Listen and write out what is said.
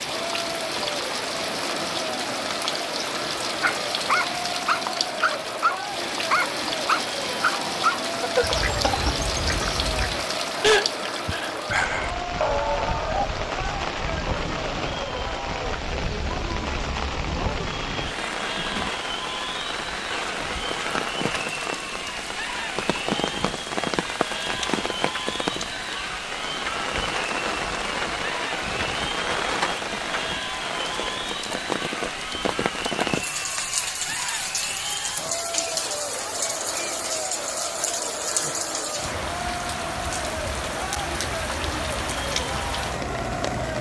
(no speech)